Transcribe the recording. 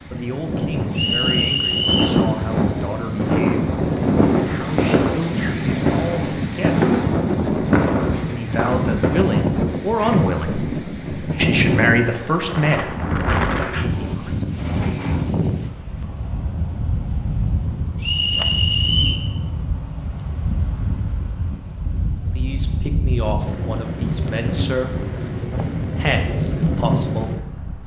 But the old king was very angry when he saw how his daughter behaved, and how she ill treated all his guests, and he vowed that, willing or unwilling, she should marry the first man that should give her a kingdom. Please pick me off one of these men, sir. Hands, if possible.